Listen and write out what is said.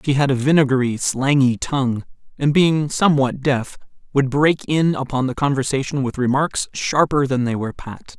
He had a vinegary, slangy tongue, and being somewhat deaf, would break in upon the conversation with remarks sharper than they were pat.